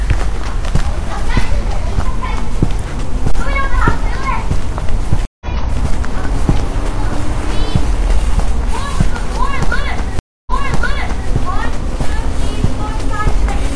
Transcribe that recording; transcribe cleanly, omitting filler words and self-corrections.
(no speech)